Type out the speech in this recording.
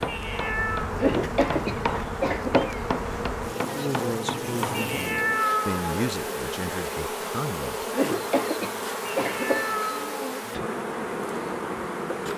Music which entered the tournament.